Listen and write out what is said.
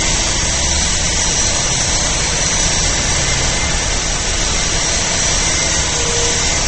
(no speech)